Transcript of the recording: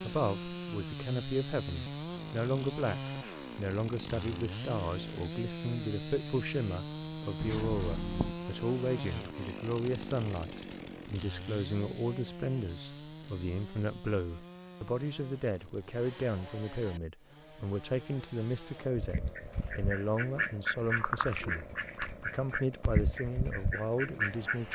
Above was the canopy of heaven, no longer black, no longer studded with stars or glistening with a fitful shimmer of the aurora, but all radiant with a glorious sunlight and disclosing all the splendours of the infinite blue. The bodies of the dead were carried down from the pyramid and were taken to the Mista Kosek in a long and solemn procession, accompanied by the singing of wild and dismal